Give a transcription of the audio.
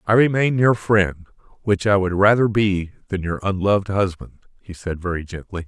"I remain your friend, which I would rather be than your unloved husband," he said very gently.